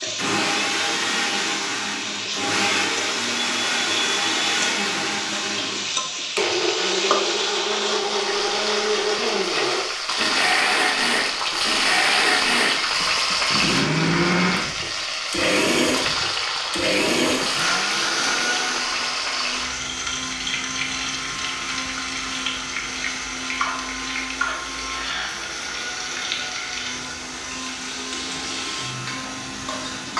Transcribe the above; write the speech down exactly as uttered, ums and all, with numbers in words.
(no speech)